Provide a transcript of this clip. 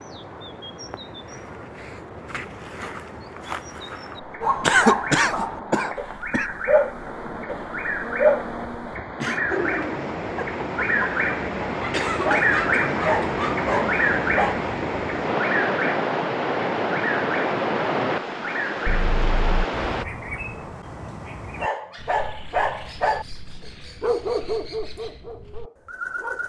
(no speech)